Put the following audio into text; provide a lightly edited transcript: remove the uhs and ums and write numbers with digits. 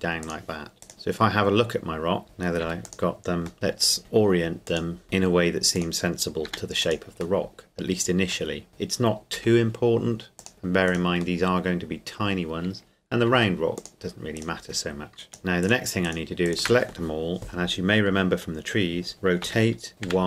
down like that. So if I have a look at my rock, now that I've got them, let's orient them in a way that seems sensible to the shape of the rock, at least initially. It's not too important, and bear in mind these are going to be tiny ones, and the round rock doesn't really matter so much. Now the next thing I need to do is select them all, and as you may remember from the trees, rotate 1